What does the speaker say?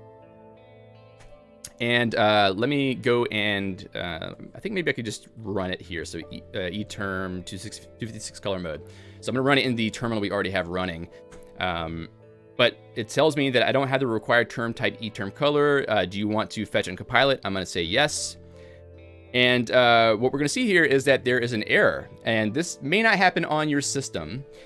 And let me go and I think maybe I could just run it here. So eTerm 256 color mode. So I'm going to run it in the terminal we already have running. But it tells me that I don't have the required term type eTerm color. Do you want to fetch and compile it? I'm going to say yes. And what we're going to see here is that there is an error. And this may not happen on your system.